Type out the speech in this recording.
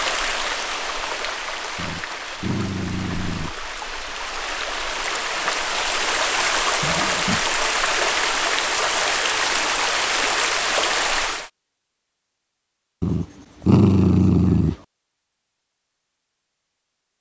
(no speech)